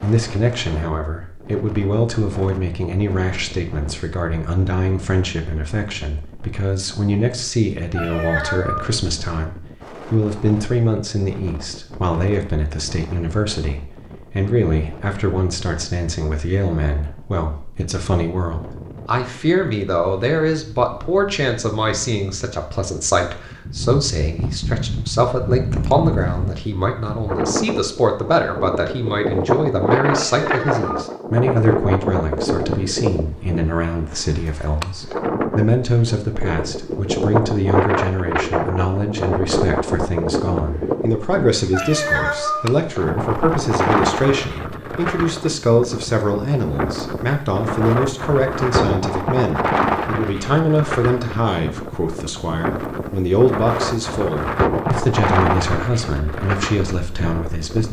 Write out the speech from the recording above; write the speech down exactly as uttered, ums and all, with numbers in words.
In this connection, however, it would be well to avoid making any rash statements regarding undying friendship and affection, because when you next see Eddie or Walter at Christmas time, you will have been three months in the East, while they have been at the State University. And really, after one starts dancing with Yale men, well, it's a funny world. I fear me, though, there is but poor chance of my seeing such a pleasant sight. So saying, he stretched himself at length upon the ground, that he might not only see the sport the better, but that he might enjoy the merry sight at his ease. Many other quaint relics are to be seen in and around the city of Elms. Mementos of the past, which bring to the younger generation a knowledge and respect for things gone. In the progress of his discourse, the lecturer, for purposes of illustration, introduced the skulls of several animals, mapped off in the most correct and scientific manner. It will be time enough for them to hive, quoth the squire, when the old box is full. If the gentleman is her husband, and if she has left town with his business,